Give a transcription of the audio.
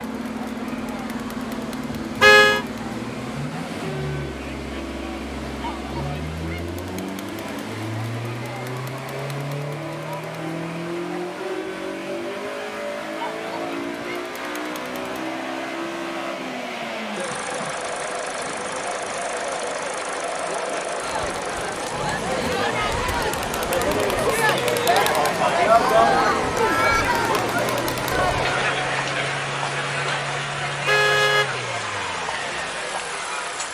(no speech)